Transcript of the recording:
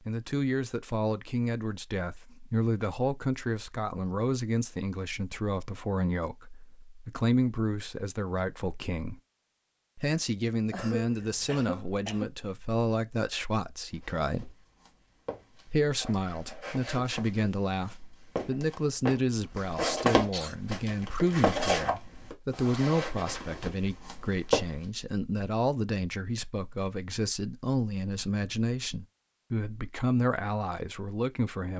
In the 2 years that followed King Edward's death, nearly the whole country of Scotland rose against the English and threw off the foreign yoke, acclaiming Bruce as their rightful king. "Fancy giving the command of the Seminole regiment to a fellow like that Schwartz," he cried. Pierre smiled. Natásha began to laugh, but Nicholas knitted his brows still more and began proving to Pierre that there was no prospect of any great change, and that all the danger he spoke of existed only in his imagination. Who had become their allies were looking for him